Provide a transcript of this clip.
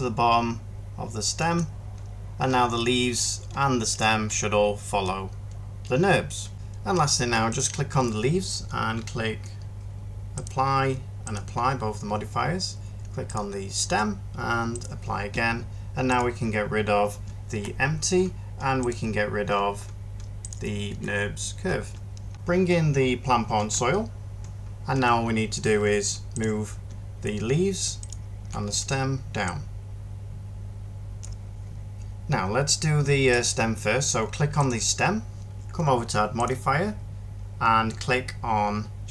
to the bottom of the stem, and now the leaves and the stem should all follow the NURBS. And lastly, now just click on the leaves and click apply and apply both the modifiers. Click on the stem and apply again, and now we can get rid of the empty and we can get rid of the NURBS curve. Bring in the plant pot and soil, and now all we need to do is move the leaves and the stem down. Now let's do the stem first, so click on the stem, come over to add modifier and click on